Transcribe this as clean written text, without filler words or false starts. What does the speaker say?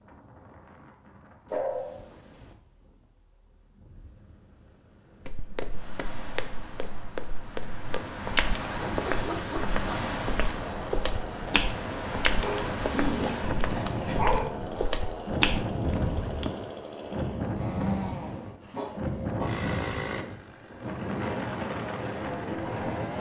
(no speech)